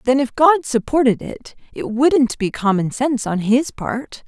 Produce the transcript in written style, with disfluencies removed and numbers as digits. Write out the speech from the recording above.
then if God supported it, it wouldn't be common sense on his part.